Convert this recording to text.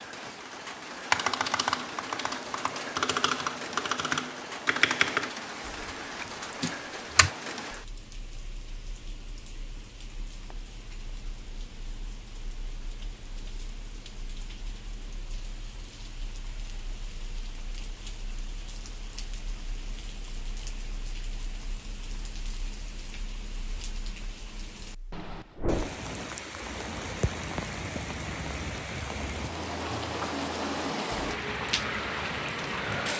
(no speech)